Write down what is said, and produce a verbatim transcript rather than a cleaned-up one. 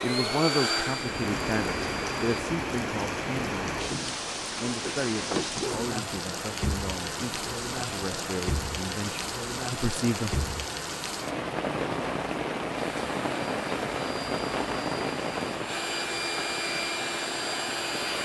It was one of those complicated fabrics that have since been called handloom, and the study of which has already given such an enormous terrestrial invention to perceive them.